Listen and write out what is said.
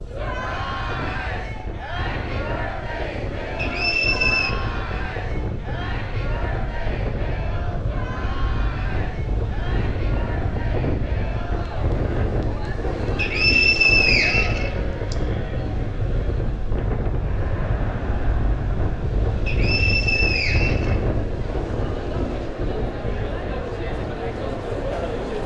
(no speech)